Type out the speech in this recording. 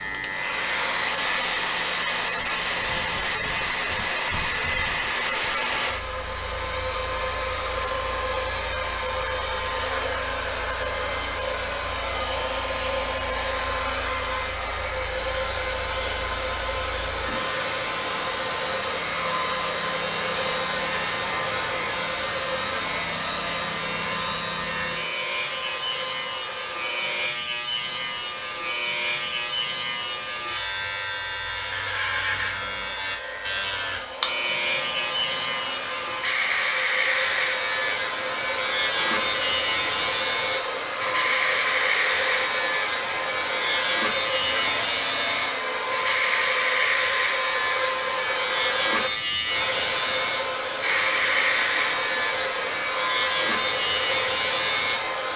(no speech)